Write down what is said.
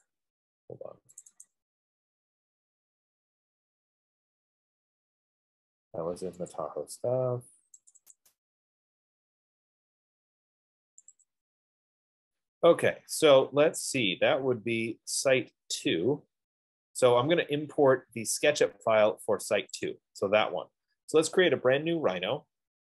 Hold on. That was in the Tahoe stuff. Okay, so let's see. That would be site 2. So I'm going to import the SketchUp file for site 2. So that one. So let's create a brand new Rhino.